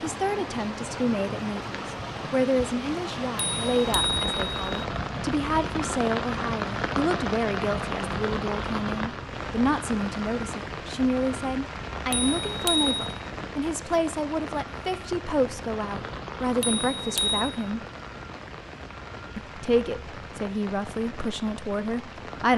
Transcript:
His third attempt is to be made at Naples, where there is an English yacht, laid up, as they call it, to be had for sale or hire. He looked very guilty as the little girl came in, but not seeming to notice it, she merely said, "I am looking for a neighbor. In his place, I would have let 50 posts go out, rather than breakfast without him." "Take it," said he roughly, pushing it toward her.